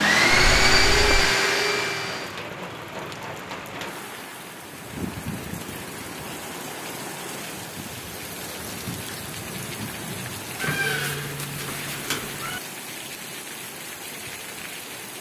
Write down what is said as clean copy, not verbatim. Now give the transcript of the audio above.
(no speech)